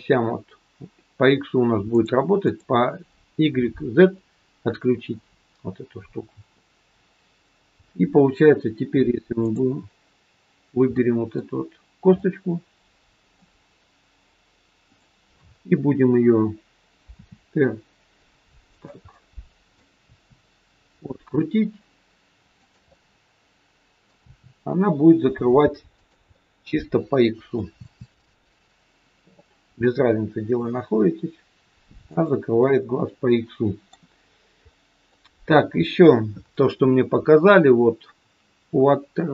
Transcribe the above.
осям вот по X у нас будет работать, по Y, Z отключить вот эту штуку. И получается теперь, если мы выберем вот эту вот косточку и будем ее вот крутить, она будет закрывать чисто по X. Без разницы, где вы находитесь, она закрывает глаз по X. Так, еще то, что мне показали, вот у